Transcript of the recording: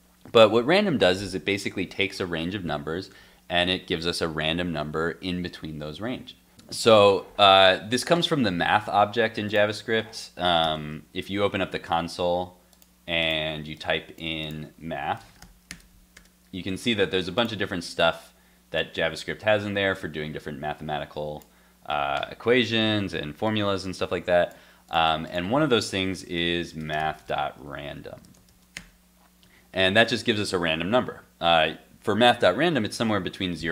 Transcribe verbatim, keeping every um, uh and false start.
But what random does is it basically takes a range of numbers and it gives us a random number in between those range. So uh, this comes from the math object in JavaScript. Um, if you open up the console and you type in math, you can see that there's a bunch of different stuff that JavaScript has in there for doing different mathematical uh, equations and formulas and stuff like that. Um, and one of those things is math.random. And that just gives us a random number. Uh, for math.random, it's somewhere between zero